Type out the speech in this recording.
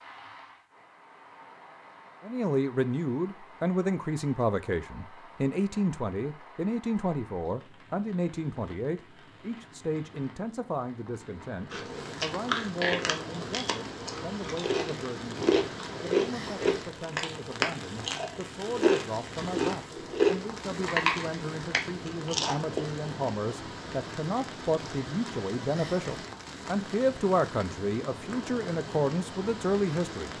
Annually renewed and with increasing provocation. In 1820, in 1824, and in 1828, each stage intensifying the discontent, arising more from injustice than the weight of the burden. The moment that this potential is abandoned, the sword will drop from our lap, and we shall be ready to enter into treaties of amity and commerce that cannot but be mutually beneficial, and give to our country a future in accordance with its early history.